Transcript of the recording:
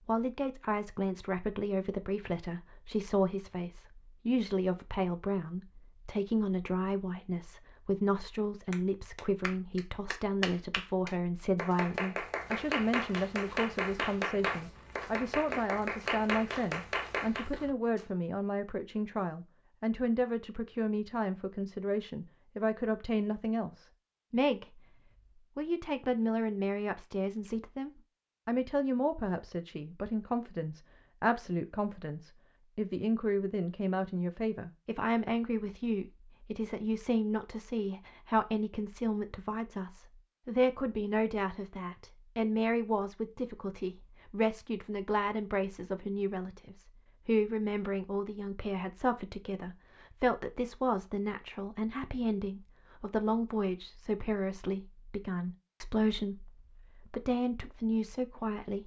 While Lydgate's eyes glanced rapidly over the brief letter, she saw his face, usually of a pale brown, taking on a dry whiteness. With nostrils and lips quivering, he tossed down the letter before her and said violently, "I should have mentioned that in the course of this conversation I besought my aunt to stand my friend, and to put in a word for me on my approaching trial, and to endeavour to procure me time for consideration, if I could obtain nothing else." "Meg, will you take Ludmilla and Mary upstairs and see to them?" "I may tell you more perhaps," said she, "but in confidence, absolute confidence, if the inquiry within came out in your favour." "If I am angry with you, it is that you seem not to see how any concealment divides us." There could be no doubt of that, and Mary was with difficulty rescued from the glad embraces of her new relatives, who, remembering all the young pair had suffered together, felt that this was the natural and happy ending of the long voyage so perilously begun. Explosion. But Dan took the news so quietly.